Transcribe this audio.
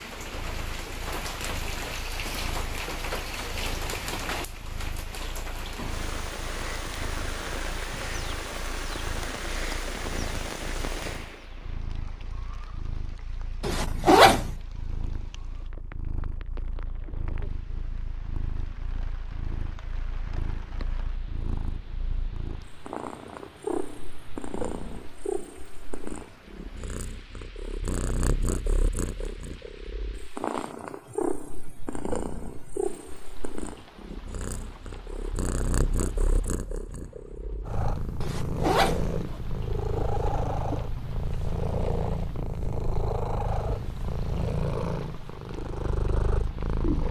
(no speech)